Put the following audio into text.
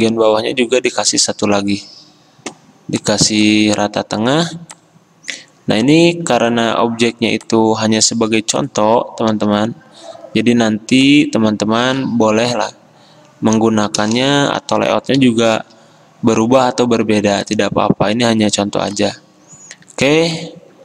bagian bawahnya juga dikasih satu lagi, dikasih rata tengah. Nah ini karena objeknya itu hanya sebagai contoh teman-teman, jadi nanti teman-teman bolehlah menggunakannya atau layoutnya juga berubah atau berbeda, tidak apa-apa, ini hanya contoh aja. Oke,